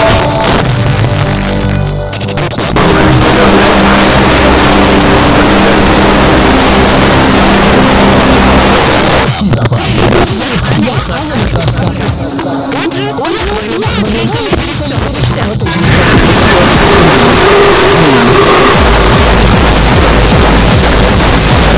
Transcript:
(no speech)